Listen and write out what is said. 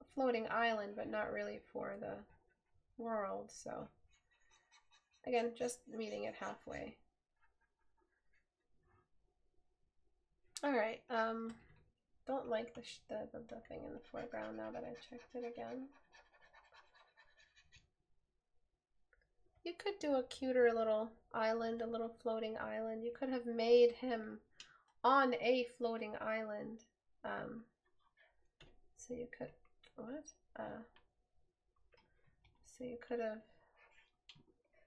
floating island, but not really for the world. So again, just meeting it halfway. All right. Don't like the thing in the foreground now that I checked it again. You could do a cuter little island, a little floating island. You could have made him on a floating island. So you could, what? So you could have